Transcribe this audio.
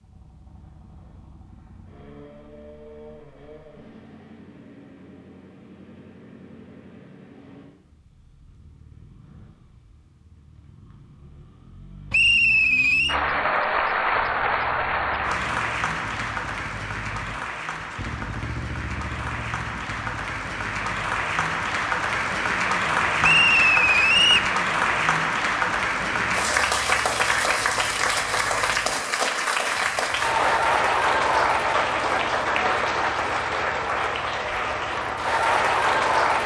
(no speech)